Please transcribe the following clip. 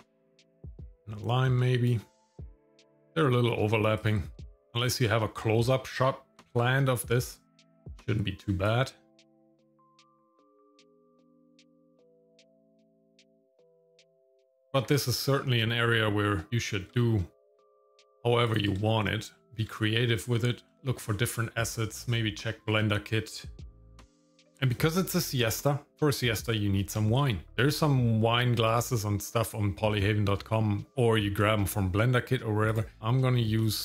And a line maybe. They're a little overlapping. Unless you have a close-up shot planned of this. Shouldn't be too bad. But this is certainly an area where you should do however you want it. Be creative with it. Look for different assets. Maybe check Blender Kit. And because it's a siesta, for a siesta you need some wine. There's some wine glasses and stuff on polyhaven.com, or you grab them from Blender Kit or wherever. I'm going to use